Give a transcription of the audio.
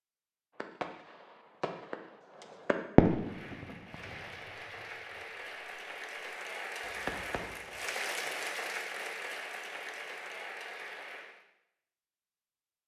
(no speech)